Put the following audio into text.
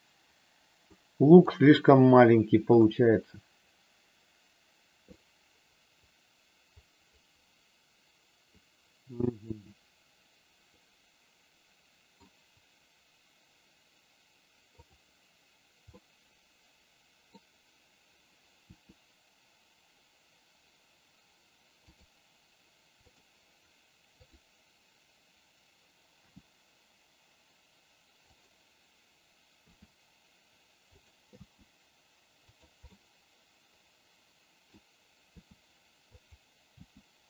Лук слишком маленький получается.